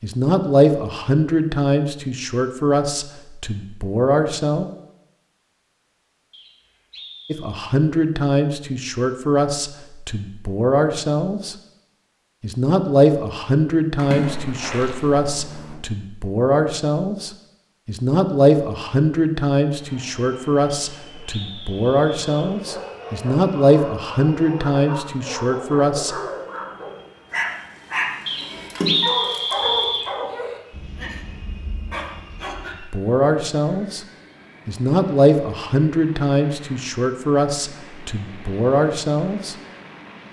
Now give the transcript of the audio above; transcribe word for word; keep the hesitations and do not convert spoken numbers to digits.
Is not life a hundred times too short for us to bore ourselves? If a hundred times too short for us to bore ourselves? Is not life a hundred times too short for us to bore ourselves? Is not life a hundred times too short for us to bore ourselves? Is not life a hundred times too short for us? Bore ourselves? Is not life a hundred times too short for us to bore ourselves?